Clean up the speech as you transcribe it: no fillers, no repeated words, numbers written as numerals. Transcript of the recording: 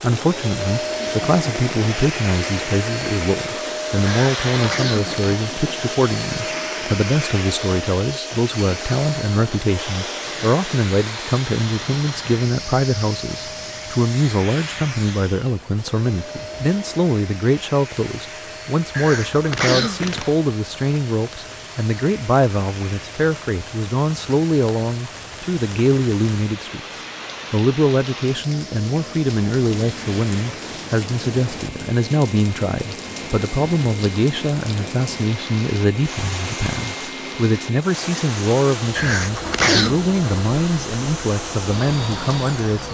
Unfortunately, the class of people who patronize these places is low, and the moral tone of some of the stories is pitched accordingly. But the best of the storytellers, those who have talent and reputation, are often invited to come to entertainments given at private houses, to amuse a large company by their eloquence or mimicry. Then slowly the grate shall close. Once more the shouting crowd seized hold of the straining ropes, and the great bivalve with its fair freight was drawn slowly along through the gaily illuminated streets. The liberal education and more freedom in early life for women has been suggested, and is now being tried. But the problem of the geisha and her fascination is a deep one in Japan. With its never-ceasing roar of machinery, bewildering the minds and intellects of the men who come under its